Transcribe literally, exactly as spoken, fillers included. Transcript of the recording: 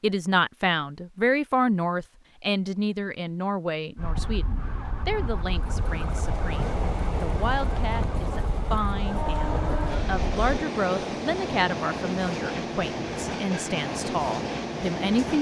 It is not found very far north, and neither in Norway nor Sweden. There the lynx reigns supreme. The wildcat is a fine animal, of larger growth than the cat of our familiar acquaintance, and stands tall. Him anything